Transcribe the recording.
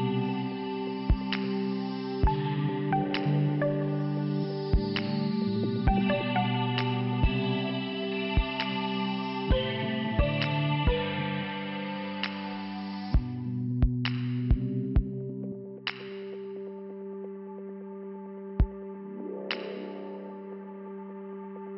(no speech)